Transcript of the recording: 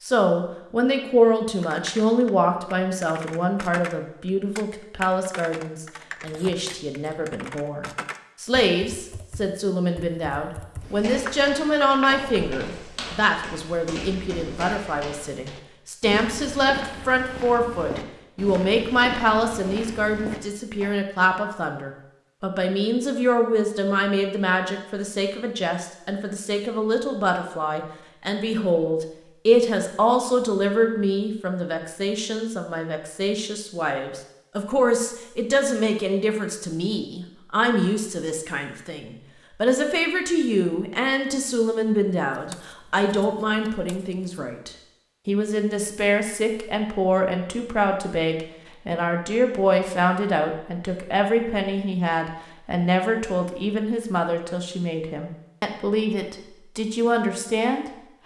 So, when they quarreled too much, he only walked by himself in one part of the beautiful palace gardens and wished he had never been born. "Slaves," said Suleiman bin Daud, "when this gentleman on my finger," that was where the impudent butterfly was sitting, "stamps his left front forefoot, you will make my palace and these gardens disappear in a clap of thunder. But by means of your wisdom I made the magic for the sake of a jest and for the sake of a little butterfly, and behold, it has also delivered me from the vexations of my vexatious wives. Of course, it doesn't make any difference to me. I'm used to this kind of thing. But as a favor to you and to Suleiman bin Daud, I don't mind putting things right." He was in despair, sick and poor and too proud to beg, and our dear boy found it out and took every penny he had and never told even his mother till she made him. Can't believe it. Did you understand?